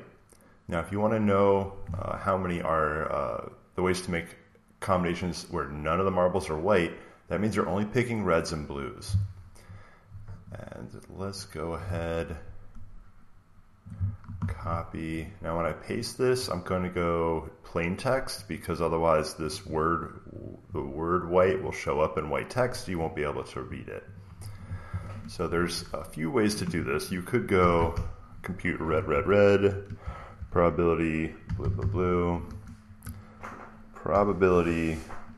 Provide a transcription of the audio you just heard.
Now, if you want to know how many are the ways to make combinations where none of the marbles are white, that means you're only picking reds and blues. And let's go ahead, copy. Now when I paste this, I'm going to go plain text, because otherwise this word, the word white, will show up in white text. You won't be able to read it. So there's a few ways to do this. You could go compute red, red, red, probability blue, blue, blue, probability